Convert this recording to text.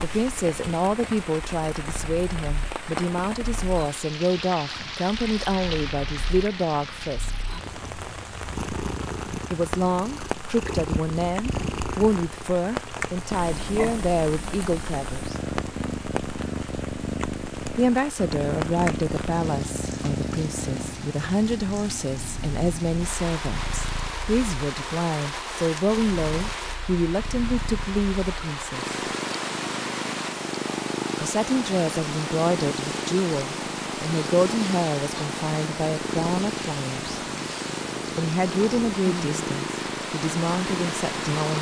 The princess and all the people tried to dissuade him, but he mounted his horse and rode off, accompanied only by his little dog Frisk. He was long, crooked at one end, worn with fur, and tied here and there with eagle feathers. The ambassador arrived at the palace of the princess with 100 horses and as many servants. Griswold declined, so bowing low, he reluctantly took leave of the princess. Her satin dress was embroidered with jewels, and her golden hair was confined by a crown of flowers. When he had ridden a great distance, he dismounted and sat down